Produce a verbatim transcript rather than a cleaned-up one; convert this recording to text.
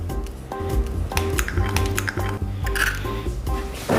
(no speech)